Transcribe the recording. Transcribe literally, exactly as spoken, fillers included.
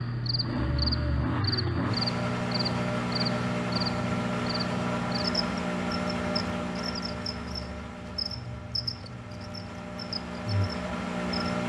(no speech)